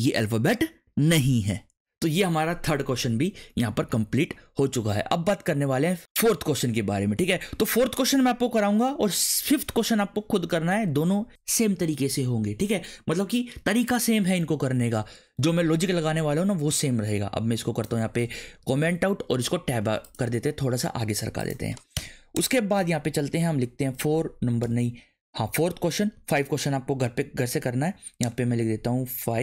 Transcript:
ये अल्फाबेट नहीं है। तो ये हमारा थर्ड क्वेश्चन भी यहाँ पर कंप्लीट हो चुका है। अब बात करने वाले हैं फोर्थ क्वेश्चन के बारे में, ठीक है। तो फोर्थ क्वेश्चन मैं आपको कराऊंगा और फिफ्थ क्वेश्चन आपको खुद करना है, दोनों सेम तरीके से होंगे, ठीक है। मतलब कि तरीका सेम है इनको करने का, जो मैं लॉजिक लगाने वाला हूँ ना वो सेम रहेगा। अब मैं इसको करता हूँ यहाँ पे कमेंट आउट और इसको टैब कर देते हैं, थोड़ा सा आगे सरका देते हैं। उसके बाद यहाँ पे चलते हैं, हम लिखते हैं फोर्थ क्वेश्चन 5 क्वेश्चन आपको घर से करना है। यहाँ पे मैं लिख देता हूँ 5